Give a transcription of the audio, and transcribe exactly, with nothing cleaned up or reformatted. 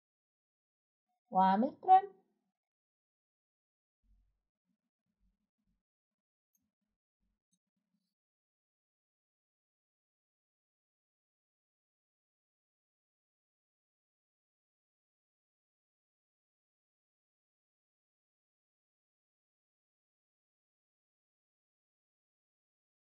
وأعمل ترم.